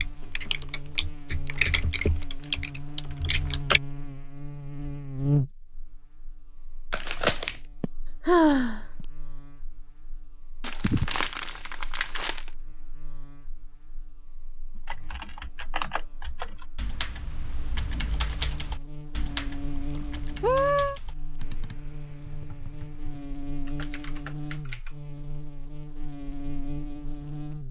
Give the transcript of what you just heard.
(no speech)